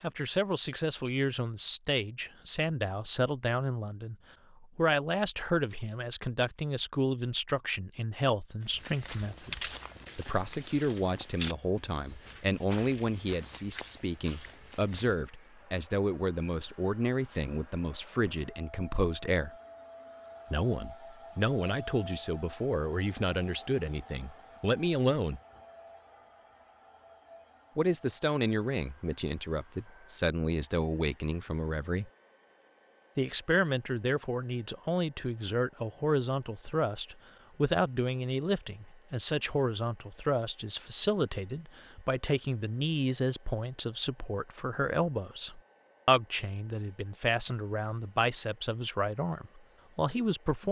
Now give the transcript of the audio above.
After several successful years on the stage, Sandow settled down in London, where I last heard of him as conducting a school of instruction in health and strength methods. The prosecutor watched him the whole time, and only when he had ceased speaking, observed, as though it were the most ordinary thing with the most frigid and composed air. No one, I told you so before, or you've not understood anything. Let me alone. What is the stone in your ring? Mitchie interrupted, suddenly as though awakening from a reverie. The experimenter therefore needs only to exert a horizontal thrust without doing any lifting, and such horizontal thrust is facilitated by taking the knees as points of support for her elbows. A dog chain that had been fastened around the biceps of his right arm. While he was performing